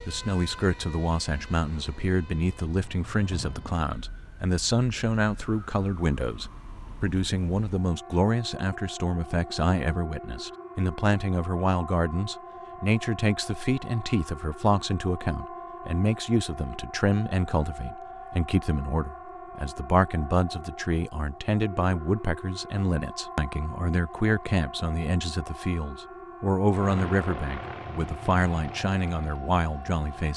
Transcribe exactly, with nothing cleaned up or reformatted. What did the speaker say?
The snowy skirts of the Wasatch Mountains appeared beneath the lifting fringes of the clouds, and the sun shone out through colored windows, producing one of the most glorious after-storm effects I ever witnessed. In the planting of her wild gardens, nature takes the feet and teeth of her flocks into account and makes use of them to trim and cultivate and keep them in order, as the bark and buds of the tree are tended by woodpeckers and linnets. Flanking are their queer camps on the edges of the fields or over on the riverbank, with the firelight shining on their wild, jolly faces.